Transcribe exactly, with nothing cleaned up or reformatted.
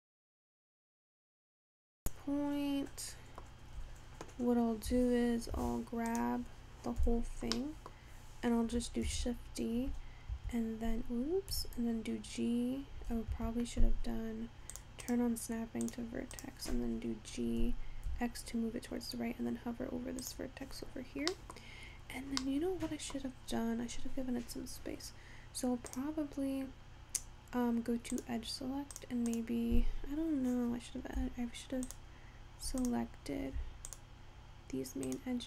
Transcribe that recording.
point. What I'll do is I'll grab the whole thing and I'll just do Shift D and then oops and then do G. I would probably should have done turn on snapping to vertex and then do G, X to move it towards the right, and then hover over this vertex over here. And then you know what I should have done? I should have given it some space. So I'll probably um, go to edge select and maybe, I don't know, I should have I should have selected these main edges.